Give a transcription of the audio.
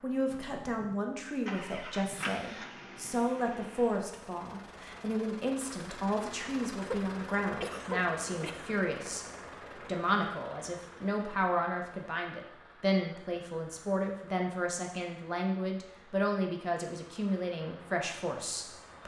When you have cut down one tree with it, just say, "So let the forest fall," and in an instant all the trees will be on the ground. Now it seemed furious, demoniacal, as if no power on earth could bind it. Then playful and sportive, then for a second languid, but only because it was accumulating fresh force.